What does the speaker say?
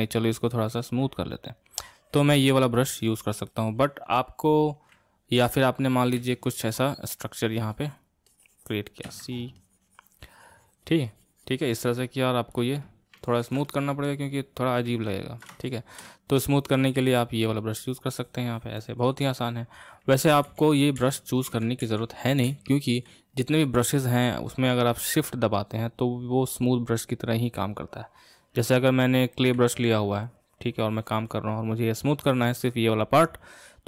चलो इसको थोड़ा सा स्मूथ कर लेते हैं। तो मैं ये वाला ब्रश यूज़ कर सकता हूँ, बट आपको या फिर आपने मान लीजिए कुछ ऐसा स्ट्रक्चर यहाँ पे क्रिएट किया सी, ठीक है, इस तरह से किया और आपको ये थोड़ा स्मूथ करना पड़ेगा क्योंकि थोड़ा अजीब लगेगा, ठीक है। तो स्मूथ करने के लिए आप ये वाला ब्रश यूज़ कर सकते हैं यहाँ पे, ऐसे बहुत ही आसान है। वैसे आपको ये ब्रश चूज़ करने की ज़रूरत है नहीं, क्योंकि जितने भी ब्रशेज़ हैं उसमें अगर आप शिफ्ट दबाते हैं तो वो स्मूथ ब्रश की तरह ही काम करता है। जैसे अगर मैंने क्ले ब्रश लिया हुआ है, ठीक है, और मैं काम कर रहा हूँ और मुझे ये स्मूथ करना है सिर्फ ये वाला पार्ट,